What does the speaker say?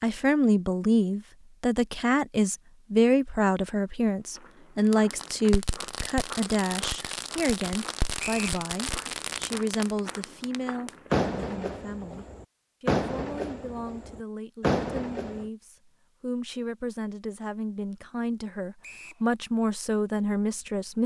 I firmly believe that the cat is very proud of her appearance and likes to cut a dash. Here again, by the by, she resembles the female in the family. She had formerly belonged to the late Littleton Reeves, whom she represented as having been kind to her, much more so than her mistress.